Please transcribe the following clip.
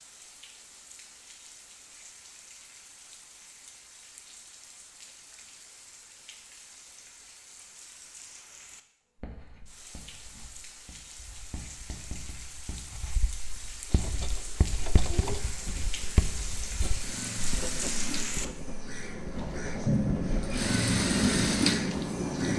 (no speech)